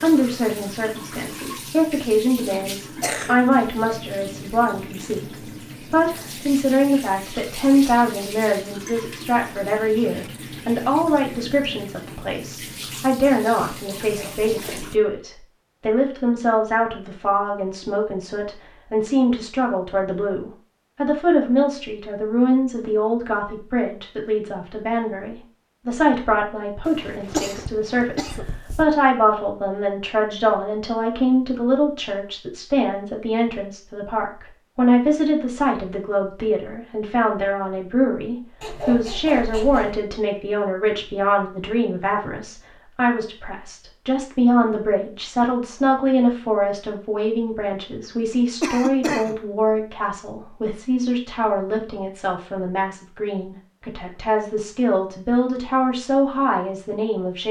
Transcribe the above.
Under certain circumstances, if occasion demands, I might muster a sublime conceit. But, considering the fact that 10,000 Americans visit Stratford every year, and all write descriptions of the place, I dare not, in the face of Baedeker, do it. They lift themselves out of the fog and smoke and soot, and seem to struggle toward the blue. At the foot of Mill Street are the ruins of the old Gothic bridge that leads off to Banbury. The sight brought my poacher instincts to the surface, but I bottled them and trudged on until I came to the little church that stands at the entrance to the park. When I visited the site of the Globe Theatre, and found thereon a brewery, whose shares are warranted to make the owner rich beyond the dream of avarice, I was depressed. Just beyond the bridge, settled snugly in a forest of waving branches, we see storied old Warwick Castle, with Caesar's Tower lifting itself from the mass of green. The architect has the skill to build a tower so high as the name of Shakespeare.